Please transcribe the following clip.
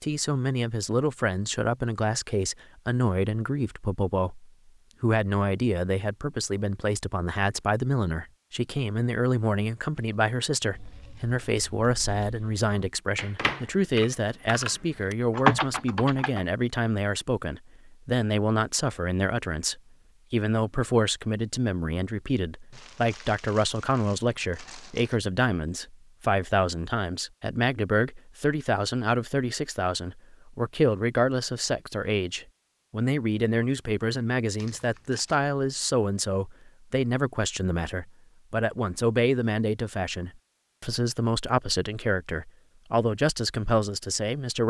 see so many of his little friends shut up in a glass case, annoyed and grieved Popopo, who had no idea they had purposely been placed upon the hats by the milliner. She came in the early morning accompanied by her sister, and her face wore a sad and resigned expression. The truth is that, as a speaker, your words must be born again every time they are spoken. Then they will not suffer in their utterance, even though perforce committed to memory and repeated, like Dr. Russell Conwell's lecture, Acres of Diamonds, 5,000 times. At Magdeburg, 30,000 out of 36,000 were killed regardless of sex or age. When they read in their newspapers and magazines that the style is so-and-so, they never question the matter, but at once obey the mandate of fashion. This is the most opposite in character, although justice compels us to say Mr.